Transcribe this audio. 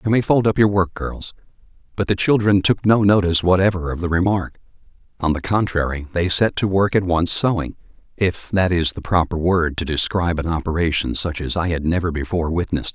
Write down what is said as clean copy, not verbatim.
You may fold up your work, girls." But the children took no notice whatever of the remark. On the contrary, they set to work at once sewing, if that is the proper word to describe an operation such as I had never before witnessed.